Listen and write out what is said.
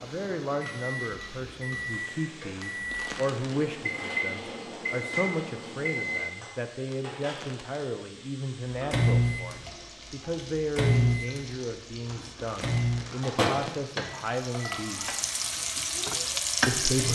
A very large number of persons who keep these, or who wish to keep them, are so much afraid of them that they object entirely even to natural forms, because they are in danger of being stung in the process of piling bees.